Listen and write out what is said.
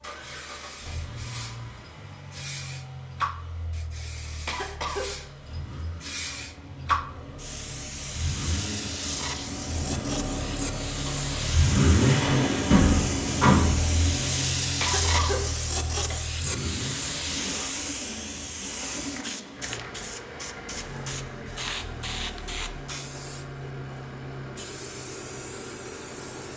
(no speech)